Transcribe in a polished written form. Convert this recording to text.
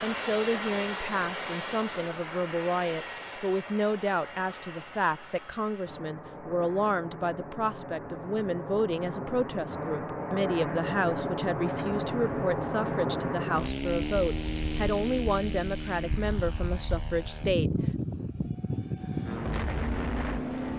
And so the hearing passed in something of a verbal riot, but with no doubt as to the fact that congressmen were alarmed by the prospect of women voting as a protest group. The committee of the House, which had refused to report suffrage to the House for a vote, had only one Democratic member from a suffrage state.